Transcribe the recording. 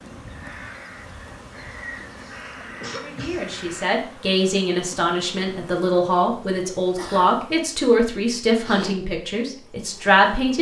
Here, she said, gazing in astonishment at the little hall with its old clock, its 2 or 3 stiff hunting pictures, its drab-painted